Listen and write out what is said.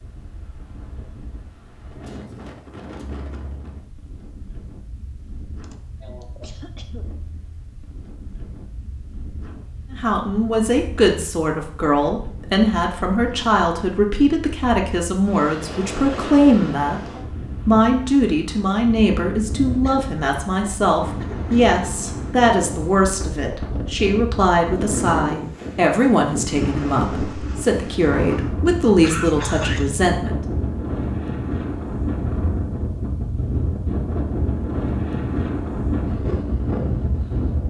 Houghton was a good sort of girl, and had from her childhood repeated the catechism words which proclaim that "My duty to my neighbor is to love him as myself." "Yes, that is the worst of it," she replied with a sigh. "Everyone has taken him up," said the curate, with the least little touch of resentment.